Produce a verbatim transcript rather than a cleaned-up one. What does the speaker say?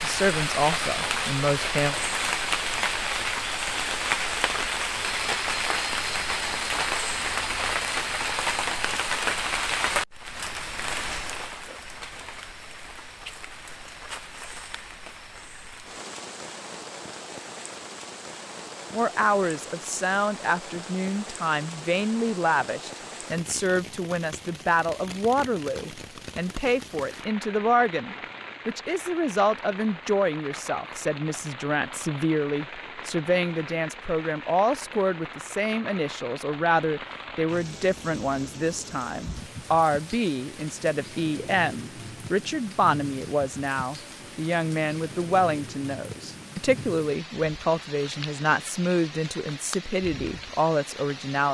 servants also in most camps. More hours of sound afternoon time vainly lavished and served to win us the Battle of Waterloo, and pay for it into the bargain, which is the result of enjoying yourself, said Missus Durant severely, surveying the dance program, all scored with the same initials, or rather, they were different ones this time. R B instead of E M. Richard Bonamy it was now, the young man with the Wellington nose, particularly when cultivation has not smoothed into insipidity all its originality.